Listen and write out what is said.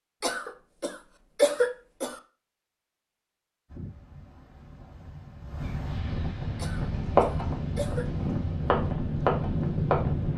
(no speech)